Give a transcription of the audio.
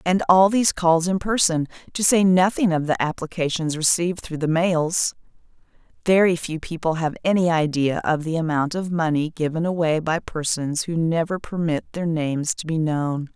and all these calls in person, to say nothing of the applications received through the mails. Very few people have any idea of the amount of money given away by persons who never permit their names to be known.